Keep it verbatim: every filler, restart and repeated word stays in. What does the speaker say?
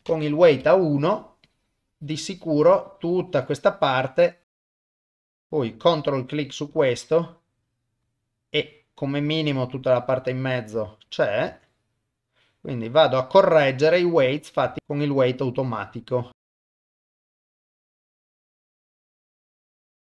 con il weight a uno, di sicuro tutta questa parte, poi control click su questo e come minimo tutta la parte in mezzo c'è, quindi vado a correggere i weights fatti con il weight automatico.